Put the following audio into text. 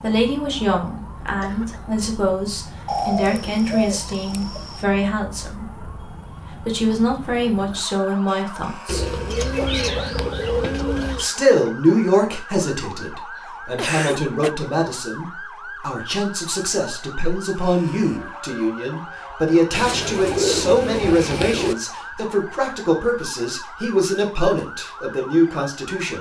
The lady was young and, I suppose, in their country esteem, very handsome. But she was not very much so in my thoughts. Still, New York hesitated, and Hamilton wrote to Madison, "Our chance of success depends upon you," to Union, but he attached to it so many reservations that for practical purposes he was an opponent of the new Constitution.